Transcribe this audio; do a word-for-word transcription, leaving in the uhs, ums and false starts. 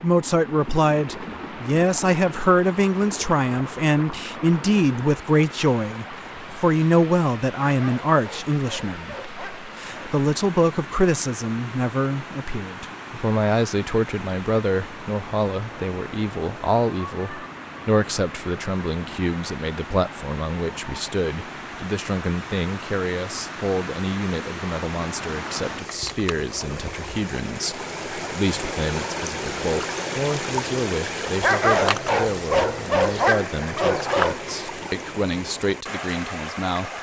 Mozart replied, "Yes, I have heard of England's triumph, and indeed with great joy, for you know well that I am an arch Englishman." The little book of criticism never appeared. Before my eyes they tortured my brother, Norhala. They were evil, all evil, nor except for the trembling cubes that made the platform on which we stood did this drunken thing carry us hold any unit of the metal monster except its spheres and tetrahedrons, at least within its physical bulk. Or, if it is your wish, they shall go back to their world, and you may guard them to its gates. Running straight to the Green King's mouth,